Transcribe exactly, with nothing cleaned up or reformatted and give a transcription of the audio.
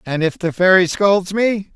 And if the fairy scolds me?